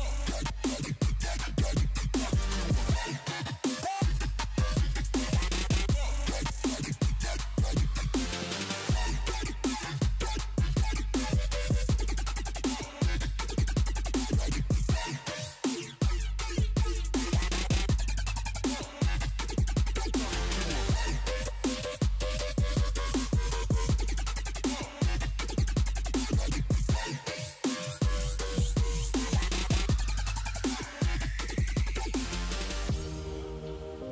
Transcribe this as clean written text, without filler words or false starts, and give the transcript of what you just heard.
(no speech)